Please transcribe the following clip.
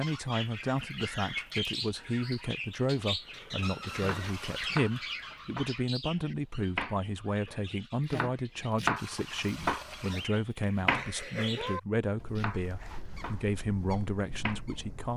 any time have doubted the fact that it was he who kept the drover, and not the drover who kept him, it would have been abundantly proved by his way of taking undivided charge of the 6 sheep when the drover came out besmeared with red ochre and beer, and gave him wrong directions which he can't